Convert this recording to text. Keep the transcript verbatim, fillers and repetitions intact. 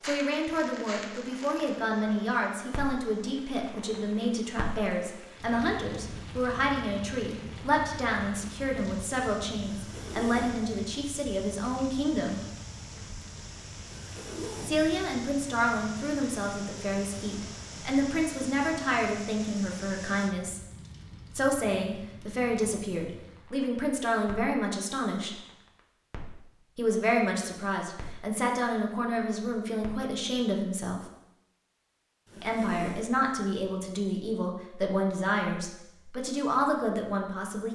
So he ran toward the wood, but before he had gone many yards, he fell into a deep pit which had been made to trap bears, and the hunters, who were hiding in a tree, leapt down and secured him with several chains, and led him into the chief city of his own kingdom. Celia and Prince Darling threw themselves at the fairy's feet, and the prince was never tired of thanking her for her kindness. So saying, the fairy disappeared, leaving Prince Darling very much astonished. He was very much surprised, and sat down in a corner of his room feeling quite ashamed of himself. Empire is not to be able to do the evil that one desires, but to do all the good that one possibly